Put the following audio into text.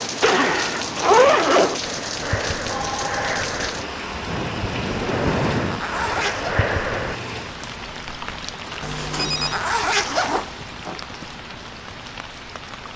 (no speech)